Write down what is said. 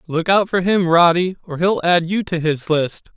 Look out for him, Roddy, or he'll add you to his list.